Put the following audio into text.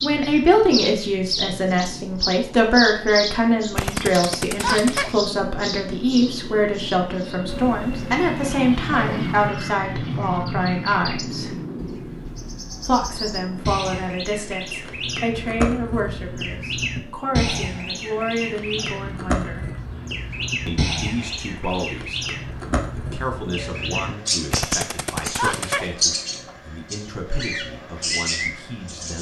When a building is used as a nesting place, the bird very cunningly drills the entrance close up under the eaves where it is sheltered from storms, and at the same time out of sight of all prying eyes. Flocks of them followed at a distance, a train of worshippers, chorusing the glory of the newborn wonder. These two qualities, the carefulness of one who is affected by circumstances, and the intrepidity of one who heeds them,